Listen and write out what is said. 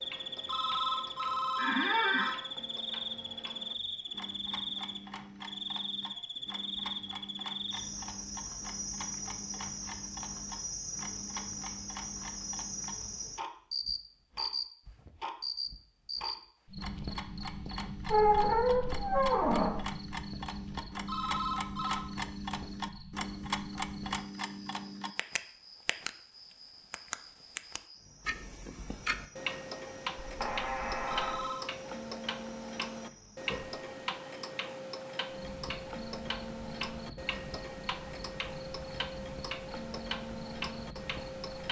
(no speech)